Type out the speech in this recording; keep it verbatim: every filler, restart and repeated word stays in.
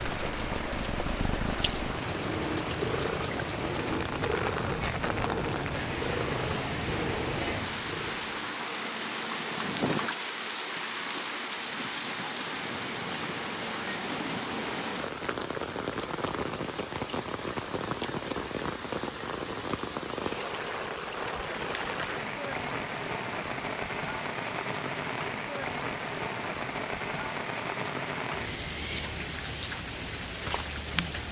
(no speech)